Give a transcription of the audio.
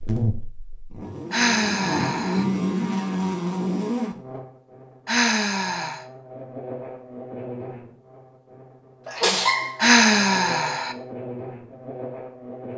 (no speech)